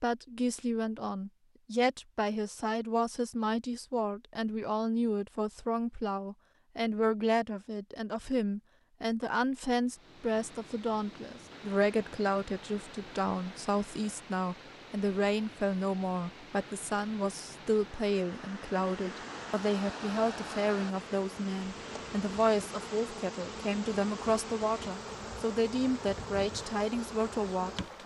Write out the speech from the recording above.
But Gisli went on. Yet by his side was his mighty sword, and we all knew it for Throngplow, and were glad of it and of him, and the unfenced breast of the Dauntless. The ragged cloud had drifted down southeast now, and the rain fell no more, but the sun was still pale and clouded, for they had beheld the faring of those men, and the voice of Wolfkettel came to them across the water, so they deemed that great tidings were toward.